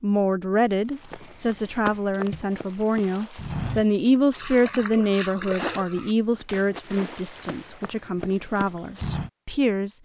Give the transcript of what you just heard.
"More dreaded," says the traveler in central Borneo, "than the evil spirits of the neighborhood are the evil spirits from a distance which accompany travelers." It appears